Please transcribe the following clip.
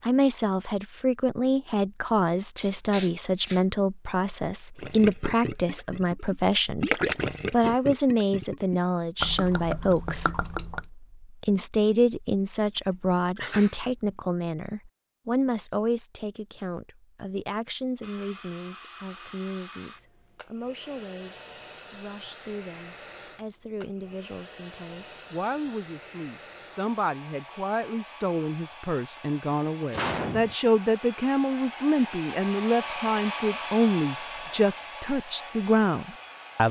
I myself had frequently had cause to study such mental process in the practice of my profession, but I was amazed at the knowledge shown by Oakes, and stated in such a broad and technical manner. One must always take account of the actions and reasonings of communities. Emotional waves rush through them, as through individuals sometimes. While he was asleep, somebody had quietly stolen his purse and gone away. That showed that the camel was limping and the left hind foot only just touched the ground.